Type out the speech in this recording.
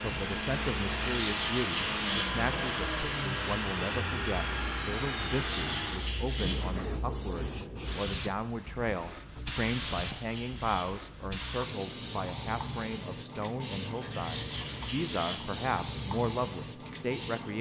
From the descent of mysterious beauty, the snatches of pictures one will never forget, fertile vistas which open on the upward or the downward trail, framed by hanging boughs or encircled by a half-frame of stone and hillside. These are, perhaps, more lovely. State recreation